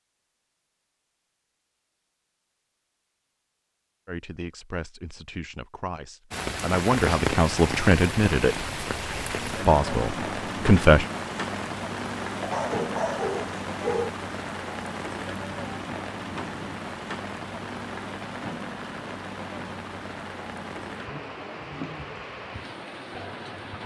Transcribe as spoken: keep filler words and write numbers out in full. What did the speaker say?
to the expressed institution of Christ, and I wonder how the Council of Trent admitted it. Boswell. Confession.